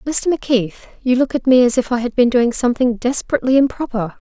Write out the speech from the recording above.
Mr. McKeith, you look at me as if I had been doing something desperately improper.